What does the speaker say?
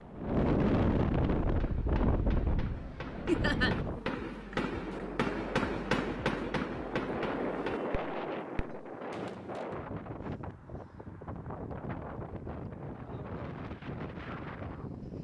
(no speech)